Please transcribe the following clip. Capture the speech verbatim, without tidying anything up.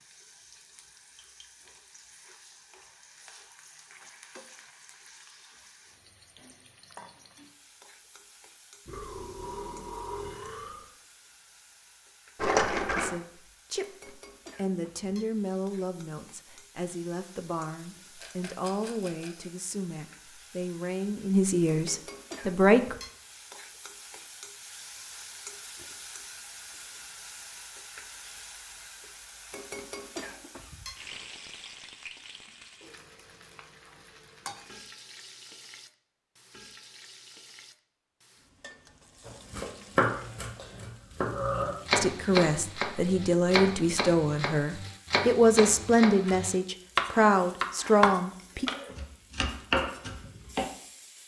Chip, and the tender, mellow love notes as he left the barn and all the way to the sumac. They rang in his ears. The bright caress that he delighted to bestow on her. It was a splendid message, proud, strong,